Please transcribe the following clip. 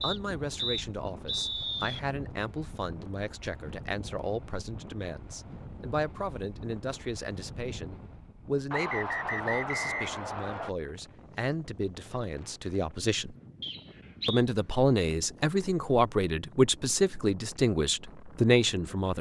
On my restoration to office, I had an ample fund in my exchequer to answer all present demands, and by a provident and industrious anticipation, was enabled to lull the suspicions of my employers and to bid defiance to the opposition. From into the Polonaise, everything cooperated which specifically distinguished the nation from others.